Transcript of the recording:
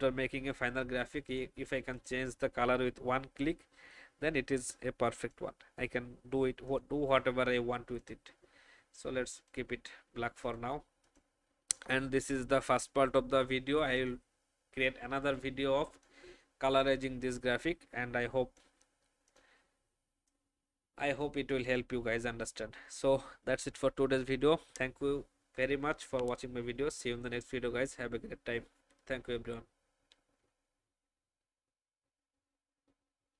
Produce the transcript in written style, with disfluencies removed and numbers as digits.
after making a final graphic, if I can change the color with one click, then it is a perfect one. I can do whatever I want with it. So let's keep it black for now. And this is the first part of the video. I will create another video of colorizing this graphic, and I hope it will help you guys understand. So that's it for today's video. Thank you very much for watching my video. See you in the next video, guys. Have a great time. Thank you, everyone.